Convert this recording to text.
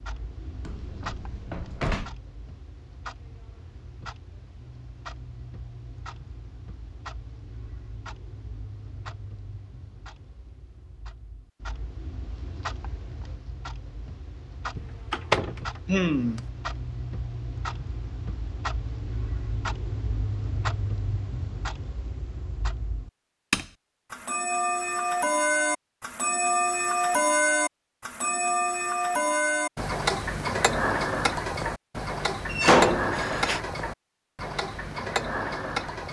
(no speech)